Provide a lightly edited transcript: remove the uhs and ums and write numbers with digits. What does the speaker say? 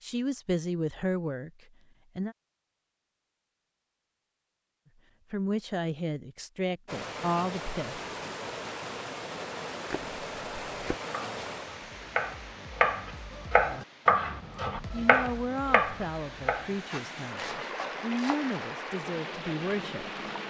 She was busy with her work, and not from which I had extracted all the pith. You know, we're all fallible creatures now, and none of us deserve to be worshipped.